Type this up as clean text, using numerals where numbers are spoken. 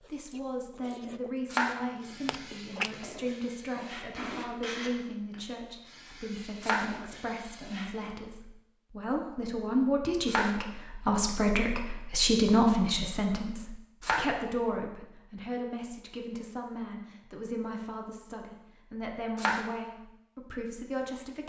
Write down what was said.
This was, then, the reason why her sympathy and her extreme distress at her father's leaving the church had been so faintly expressed in his letters. "Well, little one, what did you think?" asked Frederick, as she did not finish her sentence. "I kept the door open, and heard a message given to some man that was in my father's study, and that then went away." "What proofs of your justification?"